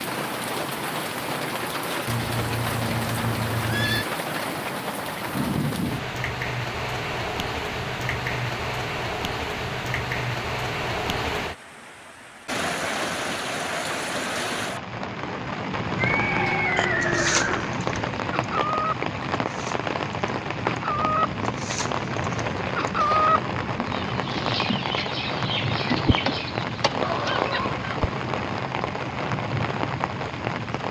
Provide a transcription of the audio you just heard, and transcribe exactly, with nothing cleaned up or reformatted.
(no speech)